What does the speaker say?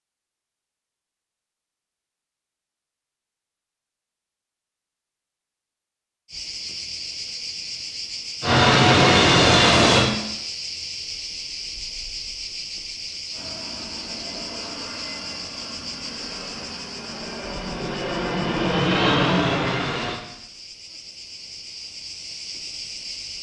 (no speech)